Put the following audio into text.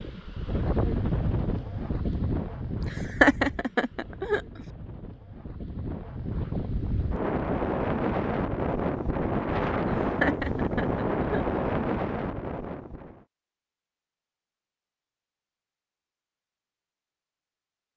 (no speech)